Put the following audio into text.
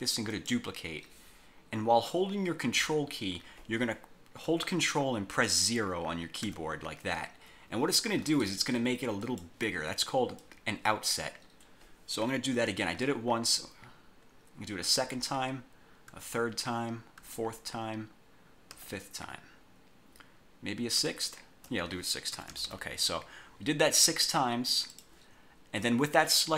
this and go to duplicate. And while holding your control key, you're going to hold control and press 0 on your keyboard like that. And what it's going to do is it's going to make it a little bigger. That's called an outset. So I'm going to do that again. I did it once. I'm going to do it a second time, a third time, fourth time, fifth time. Maybe a sixth? Yeah, I'll do it 6 times. Okay, so we did that 6 times. And then with that select